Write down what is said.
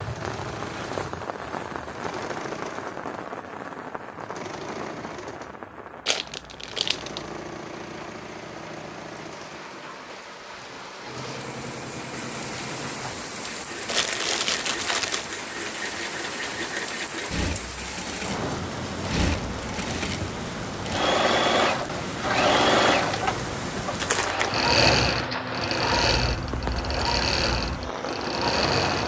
(no speech)